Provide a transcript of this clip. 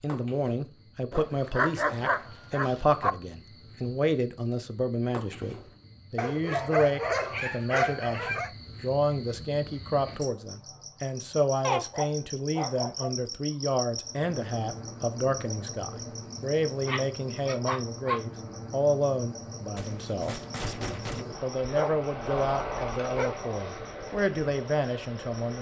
In the morning, I put my police act in my pocket again and waited on the suburban magistrate. They used the rake with a measured action, drawing the scanty crop towards them, and so I was fain to leave them under 3 yards and a half of darkening sky, bravely making hay among the graves, all alone by themselves. For they never would go out of their own accord, where do they vanish until morning